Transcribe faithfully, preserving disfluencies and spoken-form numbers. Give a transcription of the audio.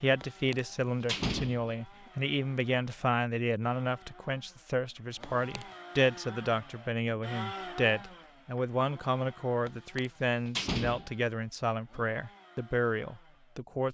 He had to feed his cylinder continually, and he even began to find that he had not enough to quench the thirst of his party. "Dead," said the doctor, bending over him, "dead." And with one common accord the three friends knelt together in silent prayer. The burial, the quartz